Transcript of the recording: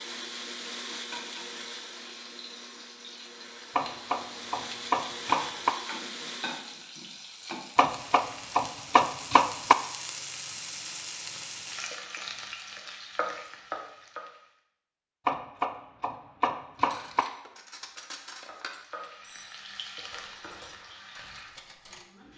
(no speech)